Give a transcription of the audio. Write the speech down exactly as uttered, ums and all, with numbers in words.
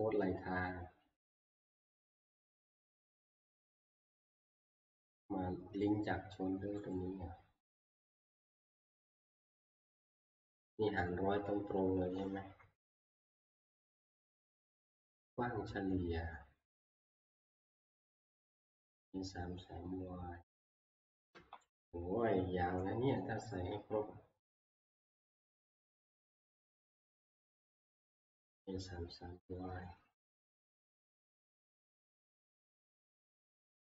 một lại thà mà linh chặt chônด้วยตรงนี้อ่ะนี่หันร้อยตรงๆเลยใช่ไหมกว้างเฉลี่ยเป็นสามแสนวายโอ้ยยาวนะเนี่ยถ้าใส่ให้ครบเป็นสามแสนวาย